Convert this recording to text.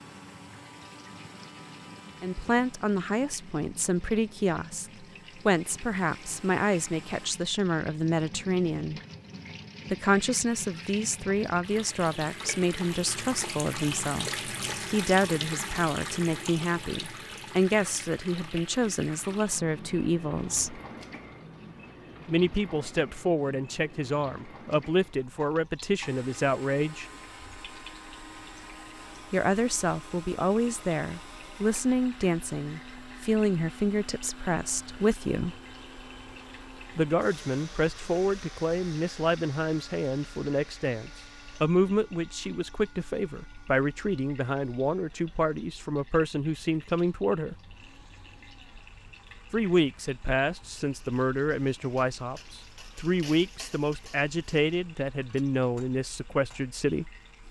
and plant on the highest point some pretty kiosk, whence, perhaps, my eyes may catch the shimmer of the Mediterranean. The consciousness of these 3 obvious drawbacks made him distrustful of himself. He doubted his power to make me happy, and guessed that he had been chosen as the lesser of 2 evils. Many people stepped forward and checked his arm, uplifted for a repetition of his outrage. Your other self will be always there, listening, dancing, feeling her fingertips pressed, with you. The guardsman pressed forward to claim Miss Liebenheim's hand for the next dance, a movement which she was quick to favor, by retreating behind 1 or 2 parties from a person who seemed coming toward her. 3 weeks had passed since the murder at Mr. Weishaupt's. 3 weeks, the most agitated that had been known in this sequestered city.